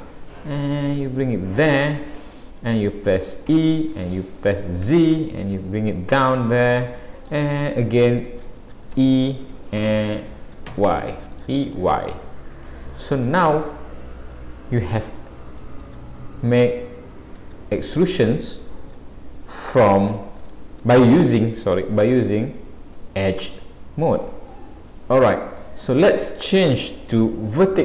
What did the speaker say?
and you bring it there, and you press E, and you press Z, and you bring it down there, and again E and Y, E, Y. So now you have made extrusions by using edge mode. Alright, so let's change to vertex